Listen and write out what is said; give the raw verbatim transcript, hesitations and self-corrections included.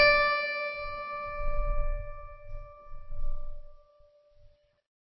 (no speech)